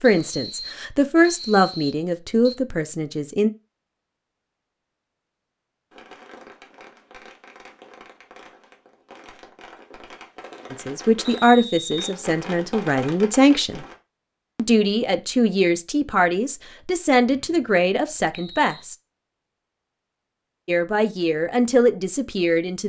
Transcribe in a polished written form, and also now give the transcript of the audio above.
For instance, the first love meeting of two of the personages in which the artifices of sentimental writing would sanction. Duty at 2 years' tea parties descended to the grade of second best, year by year until it disappeared into